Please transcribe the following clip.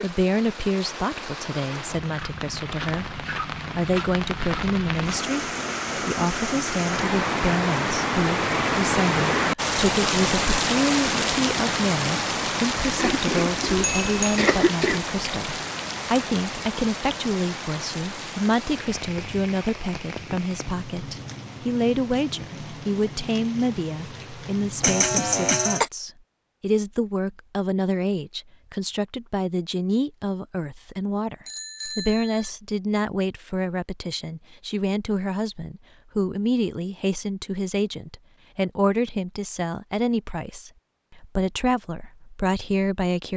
"The bairn appears thoughtful today," said Monte Cristo to her. "Are they going to put him in the ministry?" He offered his hand to the baroness, who, descending, took it with a peculiarity of manner imperceptible to everyone but Monte Cristo. "I think I can effectually force you," and Monte Cristo drew another packet from his pocket. He laid a wager he would tame Médéah in the space of 6 months. It is the work of another age, constructed by the Genii of earth and water. The baroness did not wait for a repetition. She ran to her husband, who immediately hastened to his agent, and ordered him to sell at any price. But a traveler, brought here by a